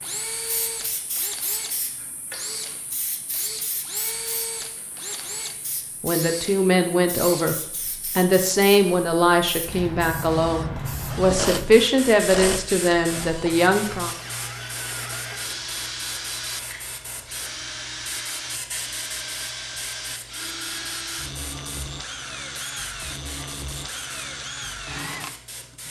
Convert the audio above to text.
When the two men went over, and the same when Elisha came back alone, was sufficient evidence to them that the young prophet